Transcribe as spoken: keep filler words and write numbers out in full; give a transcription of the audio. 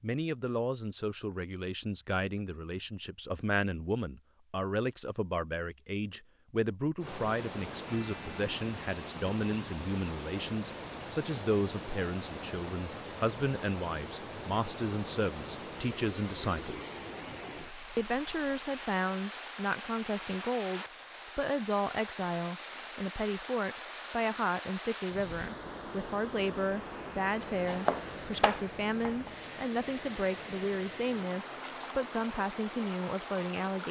Many of the laws and social regulations guiding the relationships of man and woman are relics of a barbaric age where the brutal pride of an exclusive possession had its dominance in human relations, such as those of parents and children, husband and wives, masters and servants, teachers and disciples. Adventurers had found, not conquest and gold, but a dull exile in a petty fort by a hot and sickly river, with hard labor, bad fare, prospective famine, and nothing to break the weary sameness but some passing canoe or floating alligator.